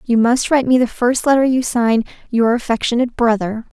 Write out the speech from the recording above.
You must write me the first letter you sign, Your affectionate brother.